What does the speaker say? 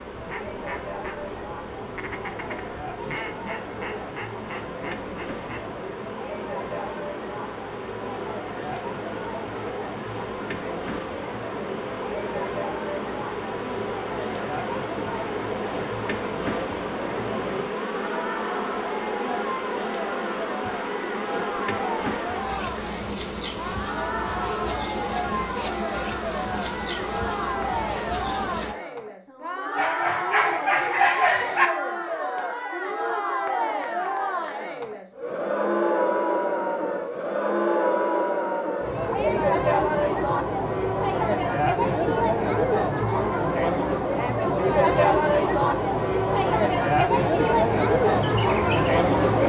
(no speech)